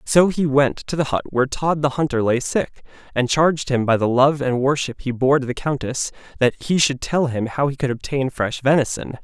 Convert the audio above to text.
So he went to the hut where Todd the hunter lay sick, and charged him by the love and worship he bore to the Countess that he should tell him how he could obtain fresh venison.